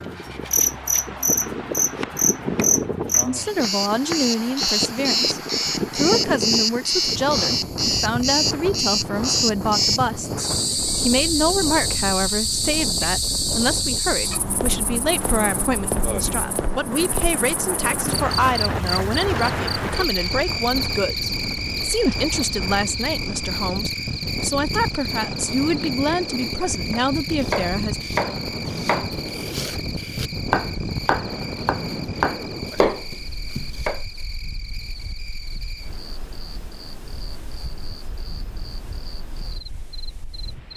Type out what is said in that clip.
Considerable ingenuity and perseverance. Through a cousin who works with Gelder, he found out the retail firms who had bought the busts. He made no remark, however, save that, unless we hurried, we should be late for our appointment with Lestrade. What we pay rates and taxes for I don't know when any ruffian can come in and break one's goods. Seemed interested last night, Mr. Holmes, so I thought perhaps you would be glad to be present now that the affair has...